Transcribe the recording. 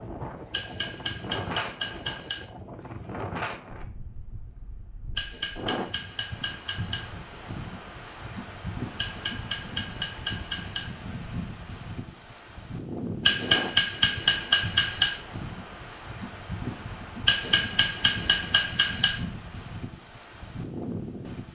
(no speech)